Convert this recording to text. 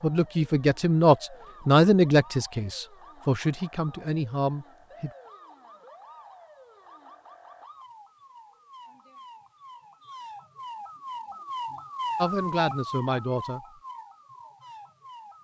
But look ye forget him not, neither neglect his case, for should he come to any harm, love and gladness, O my daughter.